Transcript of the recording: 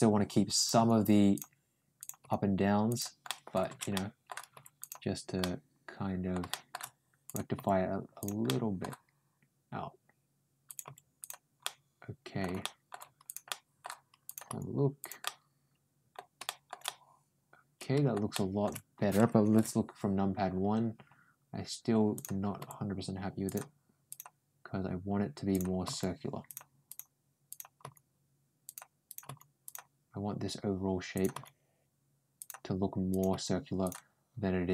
still want to keep some of the up and downs, but you know, just to kind of rectify it a little bit out. Okay, look. Okay, that looks a lot better, but let's look from numpad 1. I still am not 100% happy with it because I want it to be more circular. I want this overall shape to look more circular than it